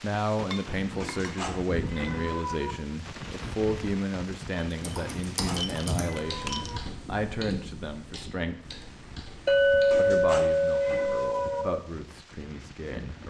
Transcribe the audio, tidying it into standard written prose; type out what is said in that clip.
Now, in the painful surges of awakening realization, with full human understanding of that inhuman annihilation, I turned to them for strength. But her body is melting curl about Ruth's creamy skin.